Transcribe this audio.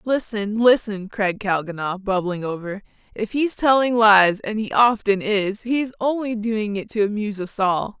Listen, cried Calganah, bubbling over. If he's telling lies, and he often is, he's only doing it to amuse us all.